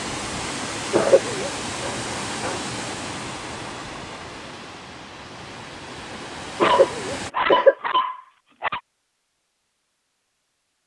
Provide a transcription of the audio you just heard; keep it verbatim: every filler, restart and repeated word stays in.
(no speech)